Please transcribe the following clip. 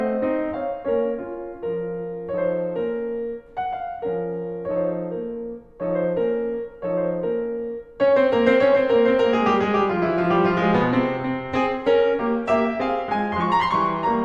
(no speech)